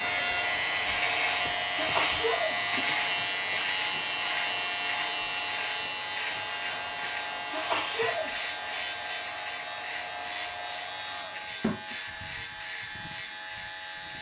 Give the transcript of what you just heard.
(no speech)